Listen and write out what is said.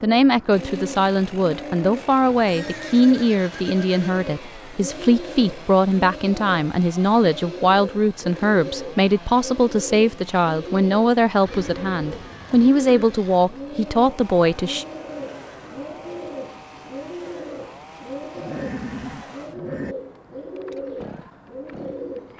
The name echoed through the silent wood, and though far away, the keen ear of the Indian heard it. His fleet feet brought him back in time, and his knowledge of wild roots and herbs made it possible to save the child when no other help was at hand. When he was able to walk, he taught the boy to